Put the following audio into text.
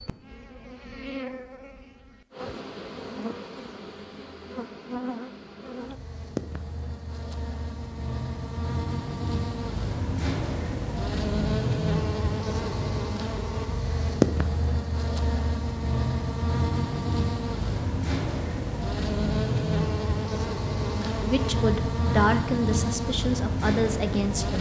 which would darken the suspicions of others against him.